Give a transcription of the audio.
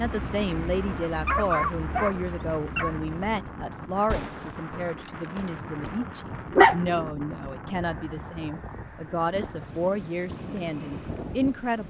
Not the same Lady Delacour whom 4 years ago when we met at Florence you compared to the Venus de Medici. No, it cannot be the same. A goddess of 4 years standing. Incredible.